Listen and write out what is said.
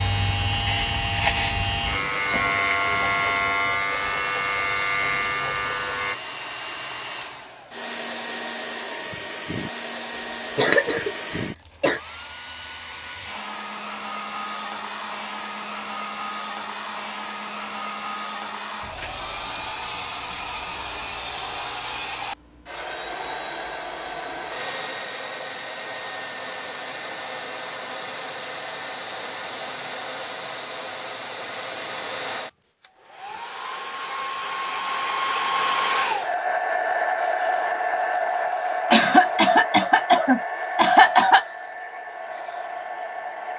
(no speech)